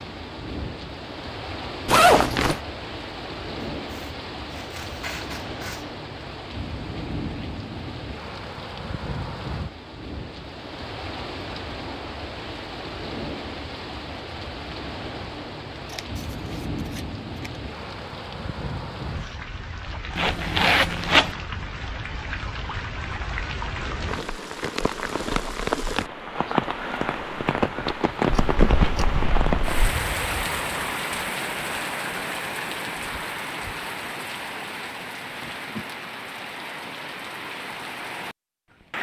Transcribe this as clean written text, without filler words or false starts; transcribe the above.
(no speech)